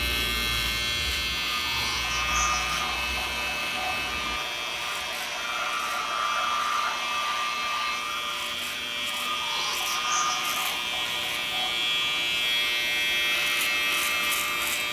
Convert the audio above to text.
(no speech)